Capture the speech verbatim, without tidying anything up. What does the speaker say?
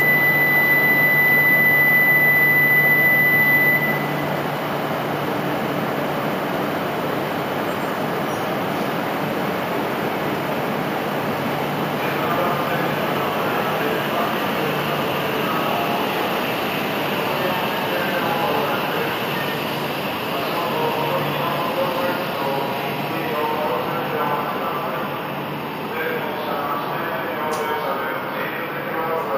(no speech)